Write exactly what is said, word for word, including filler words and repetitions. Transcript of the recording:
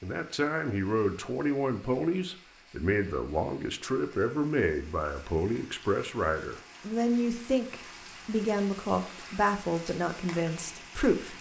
In that time he rode twenty-one ponies and made the longest trip ever made by a Pony Express rider. Then you think, began McCall, baffled but not convinced, proof.